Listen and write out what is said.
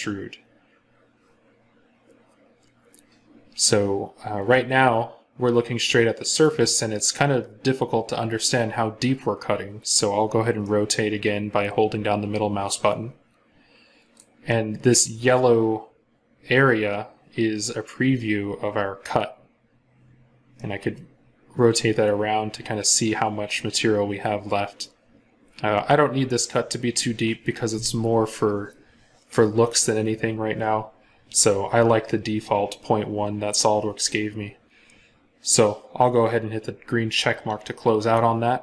extrude. So right now we're looking straight at the surface, and it's kind of difficult to understand how deep we're cutting. So I'll go ahead and rotate again by holding down the middle mouse button. And this yellow area is a preview of our cut. And I could rotate that around to kind of see how much material we have left. I don't need this cut to be too deep because it's more for looks than anything right now. So I like the default 0.1 that SOLIDWORKS gave me. So I'll go ahead and hit the green check mark to close out on that.